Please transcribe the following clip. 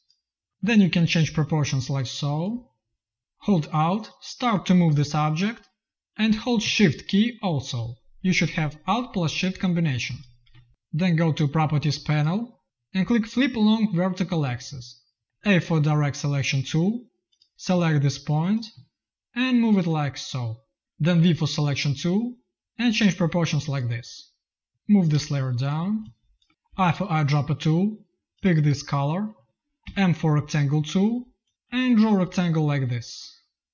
Then you can change proportions like so. Hold Alt, start to move this object, and hold Shift key also. You should have Alt plus Shift combination. Then go to Properties panel and click Flip along vertical axis. A for direct selection tool, select this point and move it like so. Then V for selection tool and change proportions like this. Move this layer down. I for eyedropper tool, pick this color. M for rectangle tool and draw a rectangle like this.